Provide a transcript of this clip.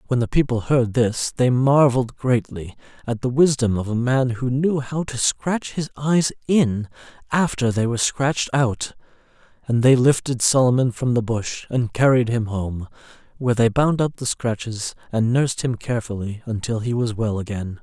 When the people heard this, they marveled greatly at the wisdom of a man who knew how to scratch his eyes in after they were scratched out. And they lifted Solomon from the bush and carried him home, where they bound up the scratches and nursed him carefully until he was well again.